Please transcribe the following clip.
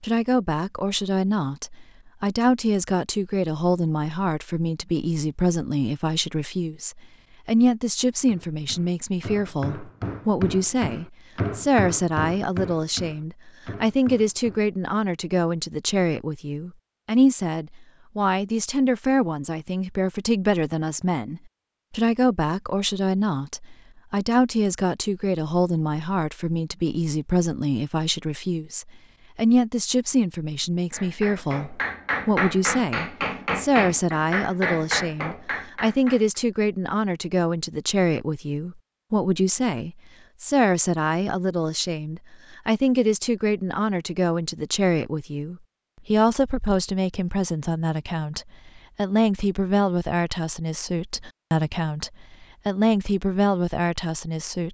Should I go back, or should I not? I doubt he has got too great a hold on my heart for me to be easy presently if I should refuse. And yet this gipsy information makes me fearful. What would you say?" "Sir," said I, a little ashamed, "I think it is too great an honour to go into the chariot with you." And he said, "Why, these tender fair ones, I think, bear fatigue better than us men." Should I go back, or should I not? I doubt he has got too great a hold on my heart for me to be easy presently if I should refuse. And yet this gipsy information makes me fearful. What would you say?" "Sir," said I, a little ashamed, "I think it is too great an honour to go into the chariot with you." What would you say?" "Sir," said I, a little ashamed, "I think it is too great an honour to go into the chariot with you." He also proposed to make him presents on that account. At length he prevailed with Aretas and his suit.